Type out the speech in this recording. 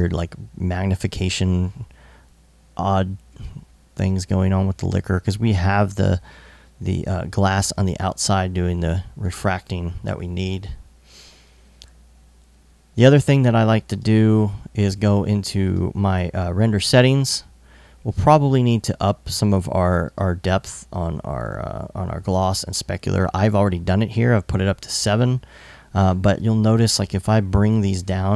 like magnification odd things going on with the liquor, because we have the glass on the outside doing the refracting that we need. The other thing that I like to do is go into my render settings. We'll probably need to up some of our depth on our gloss and specular. I've already done it here. I've put it up to 7, but you'll notice, like, if I bring these down